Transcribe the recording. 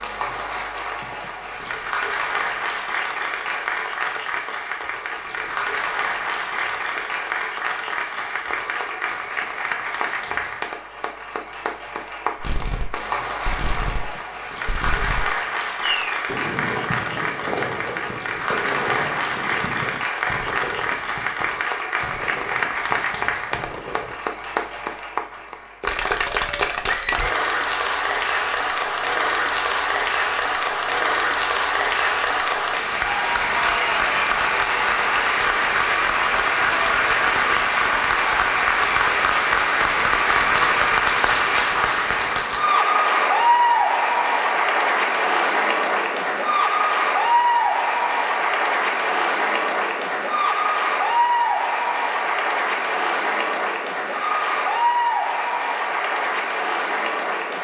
(no speech)